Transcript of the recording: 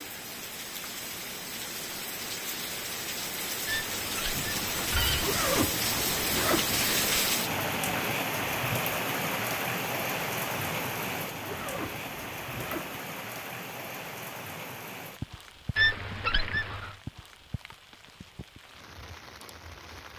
(no speech)